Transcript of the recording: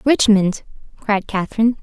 "Richmond!" cried Catherine.